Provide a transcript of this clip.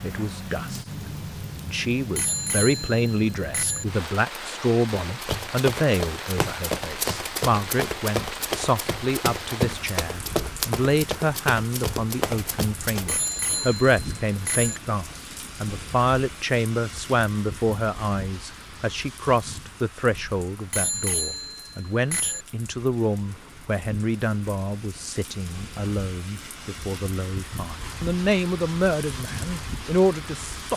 It was dusk. She was very plainly dressed, with a black straw bonnet and a veil over her face. Margaret went softly up to this chair and laid her hand upon the oaken framework. Her breath came in faint gasps, and the firelit chamber swam before her eyes as she crossed the threshold of that door and went into the room where Henry Dunbar was sitting alone before the low fire. In the name of the murdered man, in order to stop